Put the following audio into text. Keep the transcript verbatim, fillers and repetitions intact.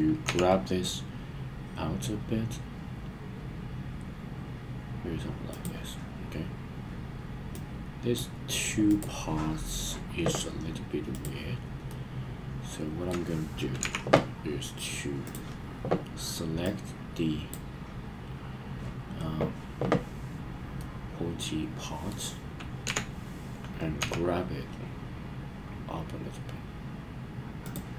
grab this out a bit, maybe something like this. Okay, these two parts is a little bit weird, so what I'm going to do is to select the uh, pointy part and grab it up a little bit.